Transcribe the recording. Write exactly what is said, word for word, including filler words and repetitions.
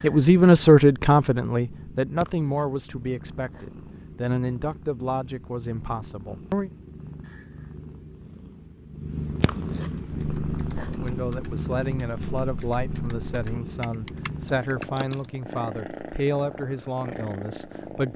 It was even asserted confidently that nothing more was to be expected, that an inductive logic was impossible. Window that was letting in a flood of light from the setting sun sat her fine-looking father, pale after his long illness, but